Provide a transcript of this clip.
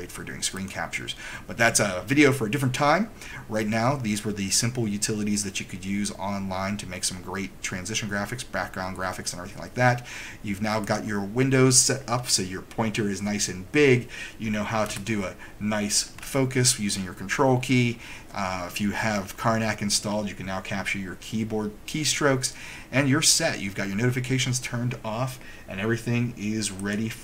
for doing screen captures. But that's a video for a different time. Right now, these were the simple utilities that you could use online to make some great transition graphics, background graphics, and everything like that. You've now got your windows set up so your pointer is nice and big. You know how to do a nice focus using your control key. If you have Karnak installed, you can now capture your keyboard keystrokes, and you're set. You've got your notifications turned off, and everything is ready